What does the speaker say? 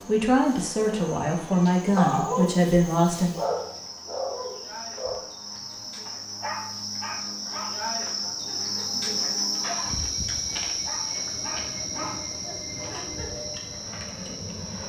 We tried to search a while for my gun, which had been lost in...